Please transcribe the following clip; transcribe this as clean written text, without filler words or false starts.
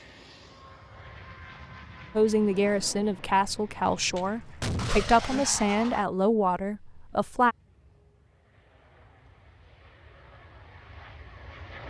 Opposing the garrison of Castle Calshor, picked up on the sand at low water, a flag